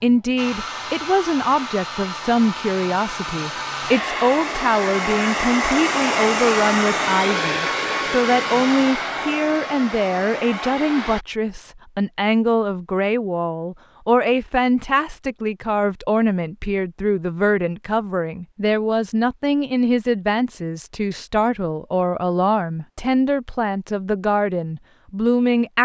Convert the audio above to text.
Indeed, it was an object of some curiosity, its old tower being completely overrun with ivy, so that only here and there a jutting buttress, an angle of grey wall, or a fantastically carved ornament peered through the verdant covering. There was nothing in his advances to startle or alarm. Tender plant of the garden, blooming